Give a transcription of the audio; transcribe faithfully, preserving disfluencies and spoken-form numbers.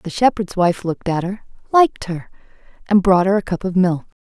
The shepherd's wife looked at her, liked her, and brought her a cup of milk.